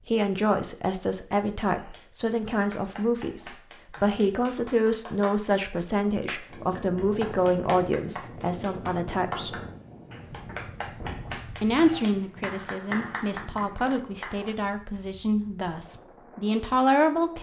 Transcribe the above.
He enjoys, as does every type, certain kinds of movies, but he constitutes no such percentage of the movie-going audience as some other types. In answering the criticism, Ms. Paul publicly stated our position thus: the intolerable